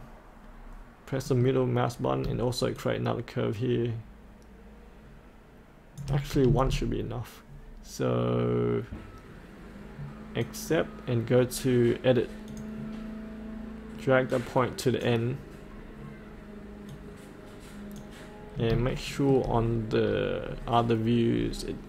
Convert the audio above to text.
Press the middle mouse button and also create another curve here. Actually, one should be enough. So accept and go to edit. Drag that point to the end. And make sure on the other views it